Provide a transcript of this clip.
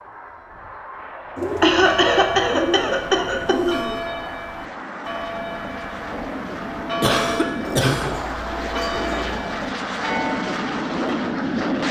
(no speech)